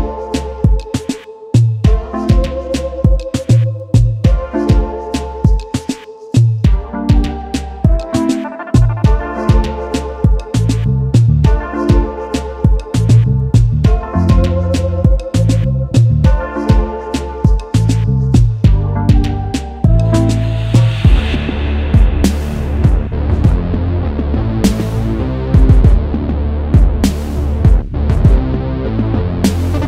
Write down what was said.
(no speech)